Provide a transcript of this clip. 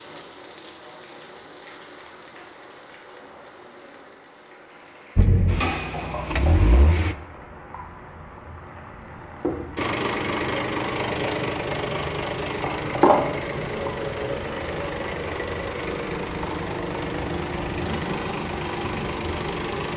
(no speech)